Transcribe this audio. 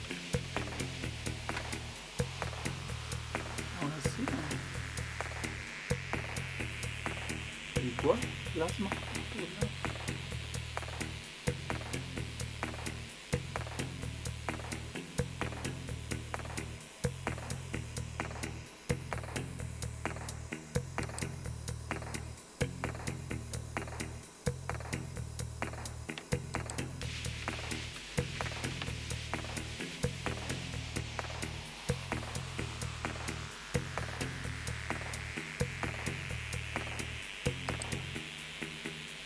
Ahora sí. Igual, plasma por todos lados.